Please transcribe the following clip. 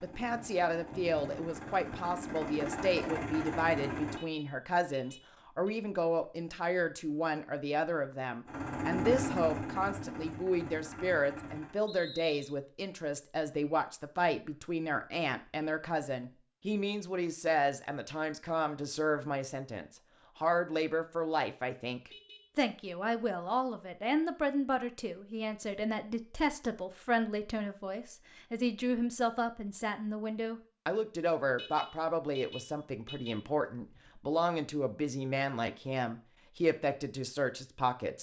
With Patsy out of the field, it was quite possible the estate would be divided between her cousins, or even go entire to one or the other of them, and this hope constantly buoyed their spirits and filled their days with interest as they watched the fight between their aunt and their cousin. He means what he says, and the time's come to serve my sentence. Hard labor for life, I think. Thank you, I will, all of it, and the bread and butter too, he answered in that detestable friendly tone of voice, as he drew himself up and sat in the window. I looked it over, thought probably it was something pretty important, belonging to a busy man like him. He affected to search his pockets.